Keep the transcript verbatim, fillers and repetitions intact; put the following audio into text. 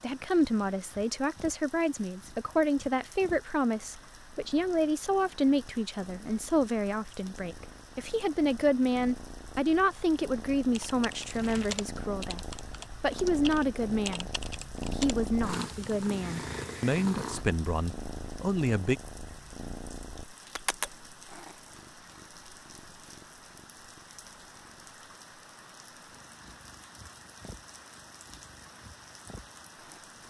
had come to Modestly to act as her bridesmaids, according to that favourite promise which young ladies so often make to each other, and so very often break. If he had been a good man, I do not think it would grieve me so much to remember his cruel death. But he was not a good man. He was not a good man. Named Spinbronn, only a big...